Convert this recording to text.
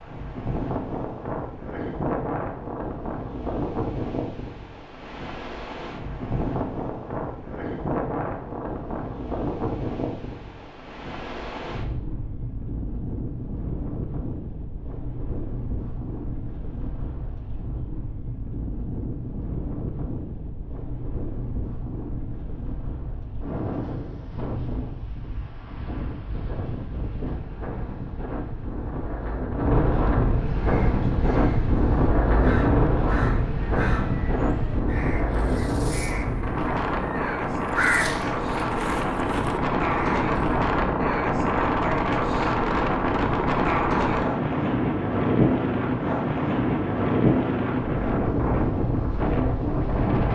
(no speech)